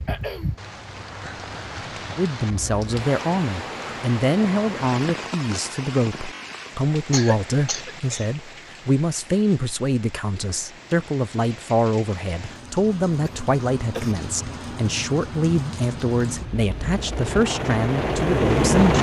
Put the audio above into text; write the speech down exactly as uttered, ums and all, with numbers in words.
rid themselves of their armor, and then held on with ease to the rope. "Come with me, Walter," he said. "We must fain persuade the Countess." The circle of light far overhead told them that twilight had commenced, and shortly afterwards they attached the first strand to the ropes and